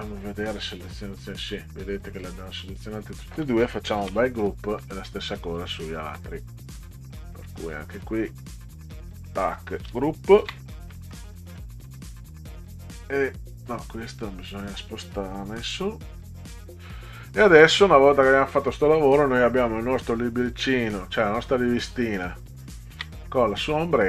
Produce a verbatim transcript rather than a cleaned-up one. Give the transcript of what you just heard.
Fammi vedere se lezione, sì, vedete che le abbiamo selezionate tutte e due, facciamo by group e la stessa cosa sugli altri, per cui anche qui tac group e no, questo bisogna spostare su. E adesso, una volta che abbiamo fatto questo lavoro, noi abbiamo il nostro libricino, cioè la nostra rivistina con la sua ombrella